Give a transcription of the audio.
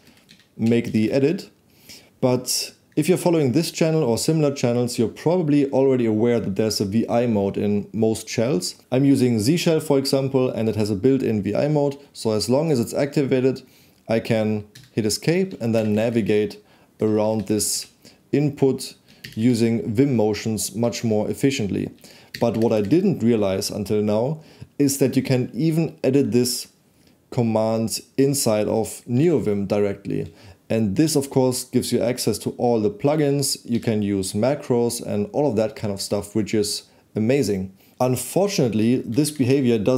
make the edit. But if you're following this channel or similar channels, you're probably already aware that there's a VI mode in most shells. I'm using Z Shell, for example, and it has a built-in VI mode. So as long as it's activated, I can hit escape and then navigate around this input using Vim motions much more efficiently. But what I didn't realize until now is that you can even edit this command inside of NeoVim directly. And this, of course, gives you access to all the plugins. You can use macros and all of that kind of stuff, which is amazing. Unfortunately, this behavior doesn't